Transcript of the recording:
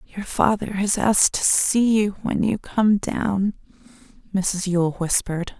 Your father has asked to see you when you come down, Mrs. Yule whispered.